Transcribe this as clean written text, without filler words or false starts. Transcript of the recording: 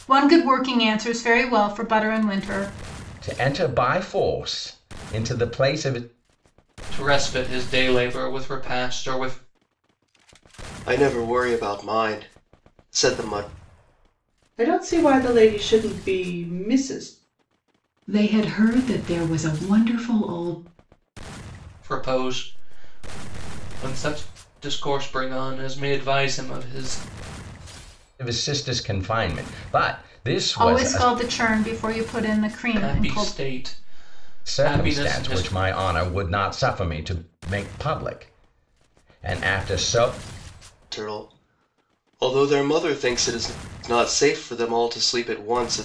One good working answers very well for butter in winter. To enter by force into the place of it. To respite his day labor with repast or with... I never worry about mine, said the mud. I don't see why the lady shouldn't be Mrs. They had heard that there was a wonderful old... Propose. When such discourse bring on as may advise him of his sister's confinement. But this was... Always scald the churn before you put in the cream. Happy state. Circumstance which my honor would not suffer me to make public. And after so... Turtle, although their mother thinks it is not safe for them all to sleep at once,